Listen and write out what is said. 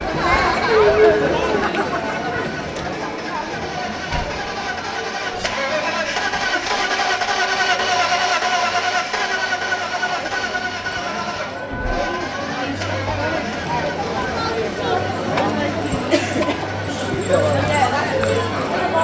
(no speech)